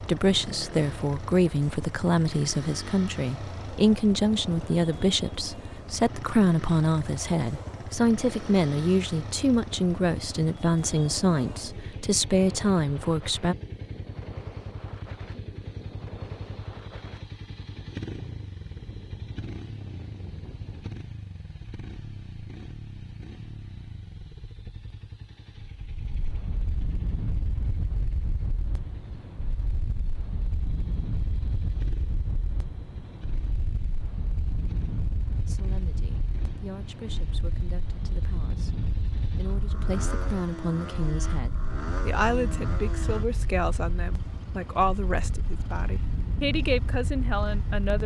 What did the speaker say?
Dubricius, therefore, grieving for the calamities of his country, in conjunction with the other bishops, set the crown upon Arthur's head. Scientific men are usually too much engrossed in advancing science to spare time for experiment. The archbishops were conducted to the palace in order to place the crown upon the king's head. The eyelids had big silver scales on them, like all the rest of his body. Katie gave Cousin Helen another